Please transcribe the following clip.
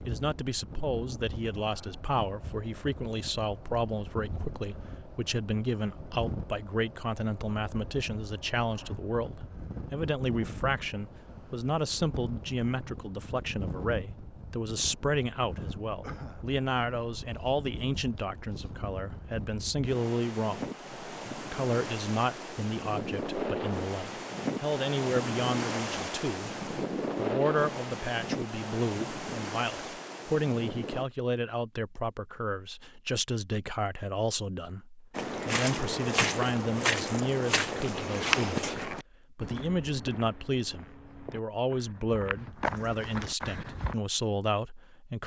It is not to be supposed that he had lost his power, for he frequently solved problems very quickly which had been given out by great continental mathematicians as a challenge to the world. Evidently refraction was not a simple geometrical deflection of a ray. There was a spreading out as well. Leonardo's and all the ancient doctrines of color had been singularly wrong. Color is not in the object, but in the light. Held anywhere beyond the region 2, the border of the patch would be blue and violet. Accordingly, he calculated out their proper curves, just as Descartes had also done, and then proceeded to grind them as near as he could to those figures. But the images did not please him. They were always blurred and rather indistinct, and was sold out, and